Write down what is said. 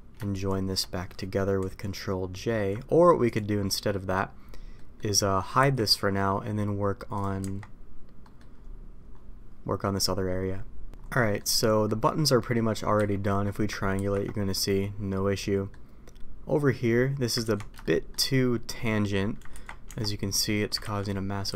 and join this back together with Control-J. Or what we could do instead of that is hide this for now and then work on this other area. Alright, so the buttons are pretty much already done. If we triangulate, you're going to see no issue. Over here, this is a bit too tangent. As you can see, it's causing a massive